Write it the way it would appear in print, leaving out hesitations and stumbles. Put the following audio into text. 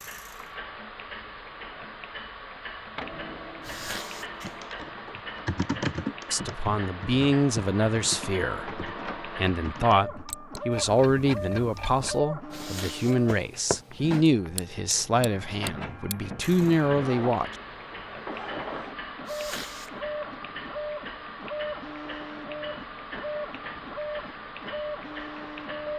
Upon the beings of another sphere, and in thought, he was already the new apostle of the human race. He knew that his sleight of hand would be too narrowly watched.